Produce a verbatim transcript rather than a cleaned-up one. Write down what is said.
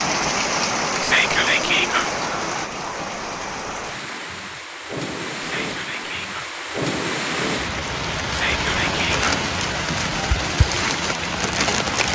Thank you, Vicky. Thank you, Vicky. Thank you, Vicky.